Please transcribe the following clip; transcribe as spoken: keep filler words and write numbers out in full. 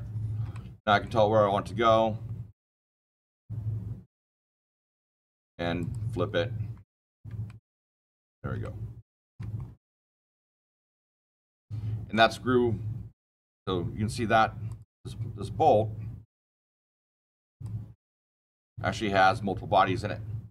Now I can tell where I want to go and flip it. There we go. And that screw, so you can see that this, this bolt actually has multiple bodies in it.